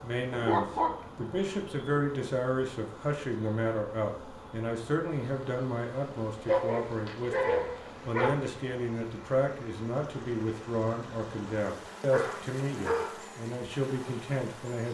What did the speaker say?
May 9th. The bishops are very desirous of hushing the matter up, and I certainly have done my utmost to cooperate with them, on the understanding that the tract is not to be withdrawn or condemned. Best to meet you, and I shall be content when I have